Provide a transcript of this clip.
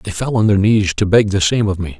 They fell on their knees to beg the same of me.